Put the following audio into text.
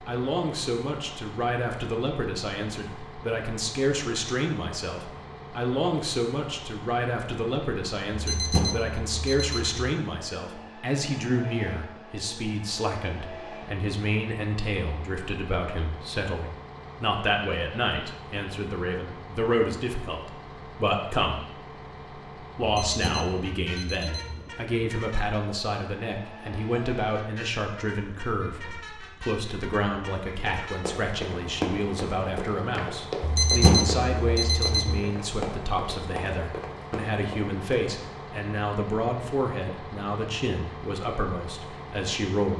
"I long so much to ride after the leopardess," I answered, "that I can scarce restrain myself." "I long so much to ride after the leopardess," I answered, "that I can scarce restrain myself." As he drew near, his speed slackened, and his mane and tail drifted about him, settling. "Not that way at night," answered the raven. "The road is difficult. But come. Loss now will be gained then." I gave him a pat on the side of the neck, and he went about in a sharp-driven curve, close to the ground like a cat when scratchingly she wheels about after a mouse, leaning sideways till his mane swept the tops of the heather, and had a human face, and now the broad forehead, now the chin, was uppermost, as she rolled